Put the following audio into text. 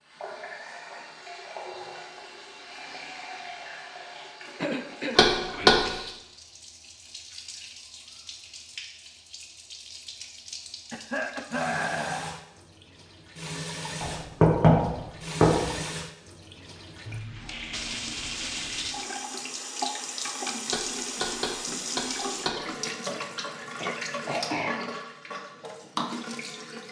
(no speech)